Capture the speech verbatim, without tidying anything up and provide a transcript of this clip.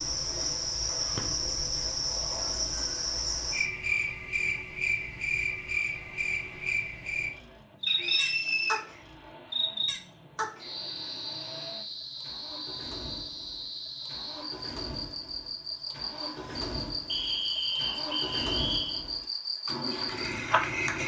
(no speech)